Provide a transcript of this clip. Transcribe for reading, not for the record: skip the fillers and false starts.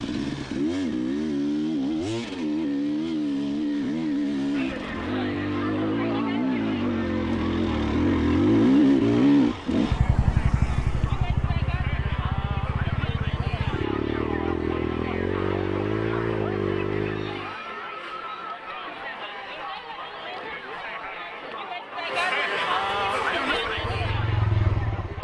(no speech)